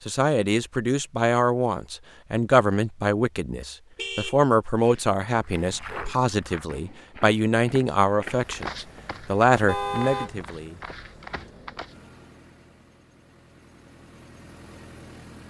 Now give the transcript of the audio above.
Society is produced by our wants, and government by wickedness. The former promotes our happiness positively by uniting our affections, the latter negatively